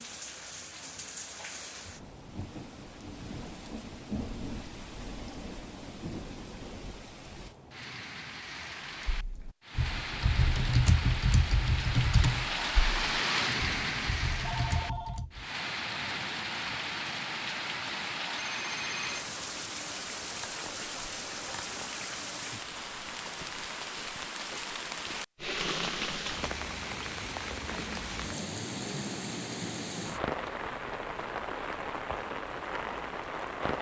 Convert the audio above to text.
(no speech)